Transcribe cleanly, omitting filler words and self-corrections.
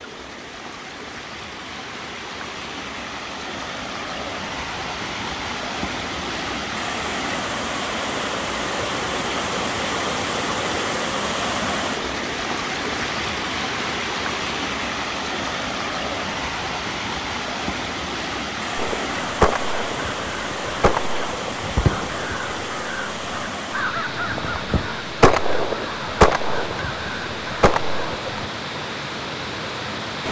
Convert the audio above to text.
(no speech)